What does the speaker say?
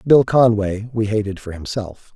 Bill Conway we hated for himself.